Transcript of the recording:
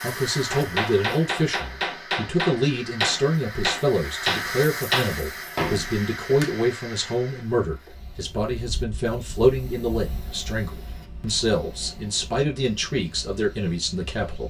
Marcus told me that an old fisherman, who took a lead in stirring up his fellows to declare for Hannibal, has been decoyed away from his home and murdered. His body has been found floating in the lake, strangled themselves, in spite of the intrigues of their enemies in the capital.